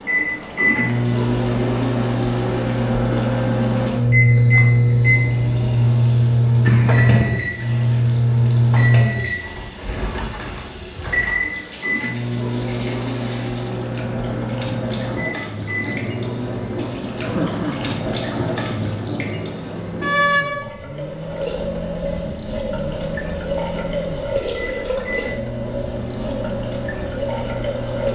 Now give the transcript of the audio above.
(no speech)